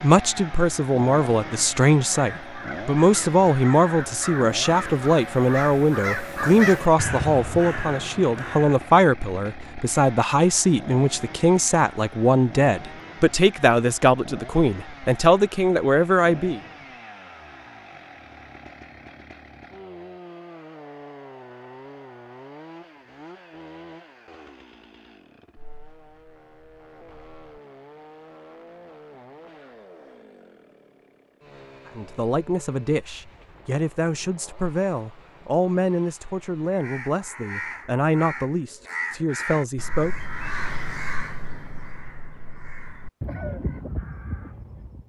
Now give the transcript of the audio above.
Much did Percival marvel at this strange sight, but most of all he marveled to see where a shaft of light from a narrow window gleamed across the hall full upon a shield hung on the fire pillar beside the high seat in which the king sat like one dead. But take thou this goblet to the queen, and tell the king that wherever I be, and the likeness of a dish. Yet if thou shouldst prevail, all men in this tortured land will bless thee, and I not the least. Tears fell as he spoke,